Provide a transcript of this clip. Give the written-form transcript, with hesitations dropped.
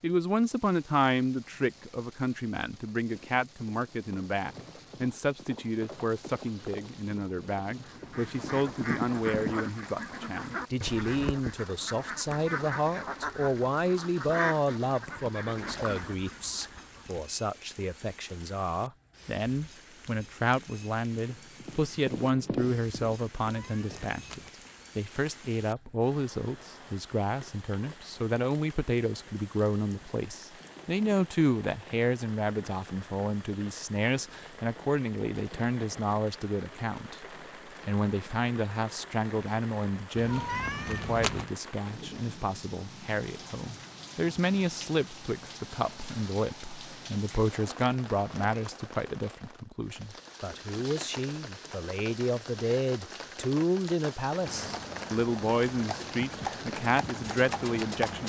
It was once upon a time the trick of a countryman to bring a cat to market in a bag, and substitute it for a sucking pig in another bag, which he sold to the unwary when he got the chance. Did she lean to the soft side of the heart, or wisely bar love from amongst her griefs? For such the affections are. Then, when a trout was landed, Pussy at once threw herself upon it and dispatched it. They first ate up all his oats, his grass and turnips, so that only potatoes could be grown on the place. They know, too, that hares and rabbits often fall into these snares, and accordingly they turn this knowledge to good account. And when they find a half-strangled animal in the gin, they quietly dispatch, and if possible, carry it home. There's many a slip 'twixt the cup and the lip, and the poacher's gun brought matters to quite a different conclusion. But who was she, the lady of the dead, tombed in a palace? Little boys in the street, the cat is a dreadfully objectionable